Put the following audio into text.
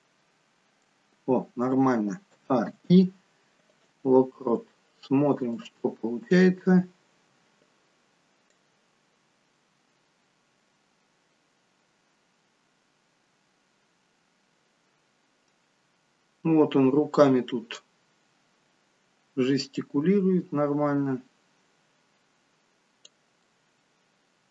О, нормально. И локрот. Смотрим, что получается. Вот он руками тут жестикулирует нормально.